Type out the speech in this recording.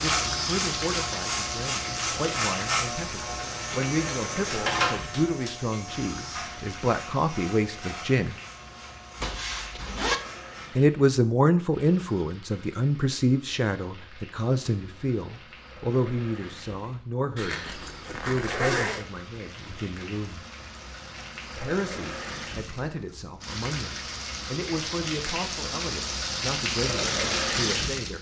This further fortifies the brand. White wine and pepper. When regional triple is a brutally strong cheese, there's black coffee laced with gin. And it was the mournful influence of the unperceived shadow that caused him to feel, although he neither saw nor heard, the presence of my head within the room. Heresy had planted itself among them, and it was for the apostle Elodus, not the Gregory, who would say their